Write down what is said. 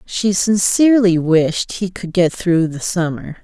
She sincerely wished he could get through the summer.